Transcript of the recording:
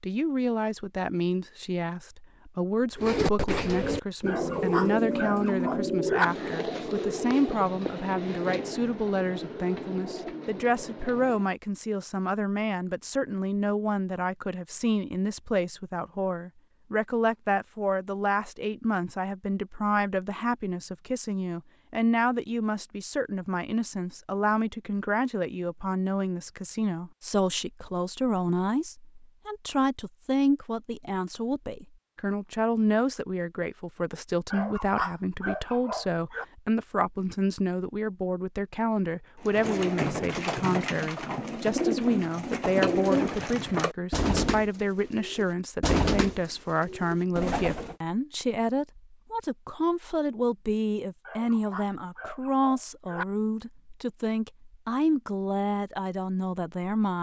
Do you realize what that means?" she asked. "A Wordsworth book with next Christmas, and another calendar the Christmas after, with the same problem of having to write suitable letters of thankfulness. The dress of Pierrot might conceal some other man, but certainly no one that I could have seen in this place without horror. Recollect that for the last 8 months I have been deprived of the happiness of kissing you, and now that you must be certain of my innocence, allow me to congratulate you upon knowing this casino." So she closed her own eyes and tried to think what the answer would be. "Colonel Chettle knows that we are grateful for the Stilton without having to be told so, and the Froplinsons know that we are bored with their calendar, whatever we may say to the contrary, just as we know that they are bored with the bridge markers, in spite of their written assurance that they thanked us for our charming little gift." And she added, "What a comfort it will be if any of them are cross or rude, to think, I'm glad I don't know that they're mine."